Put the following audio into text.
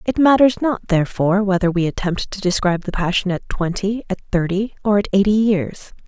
It matters not, therefore, whether we attempt to describe the passion at 20, at 30, or at 80 years.